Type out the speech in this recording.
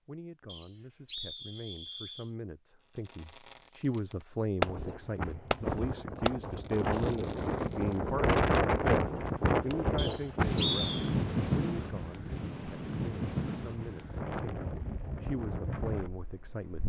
When he had gone, Mrs. Pett remained for some minutes, thinking. She was aflame with excitement. The police accused the stableman of being part of the theft, in which I think they were right. When he had gone, Mrs. Pett remained for some minutes, thinking. She was aflame with excitement.